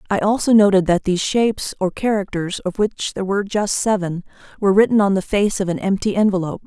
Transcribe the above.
I also noted that these shapes or characters, of which there were just 7, were written on the face of an empty envelope.